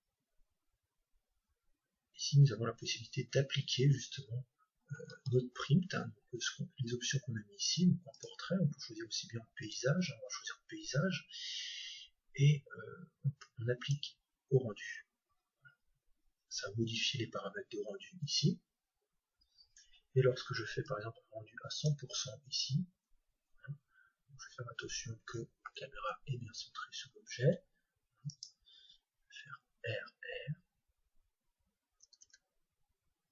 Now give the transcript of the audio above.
Ici, nous avons la possibilité d'appliquer justement notre print, hein, donc, les options qu'on a mis ici, donc en portrait, on peut choisir aussi bien en paysage, on va choisir en paysage, et on applique au rendu. Ça va modifier les paramètres de rendu ici, et lorsque je fais par exemple un rendu à 100% ici, hein, je vais faire attention que la caméra est bien centrée sur l'objet, je vais faire RR,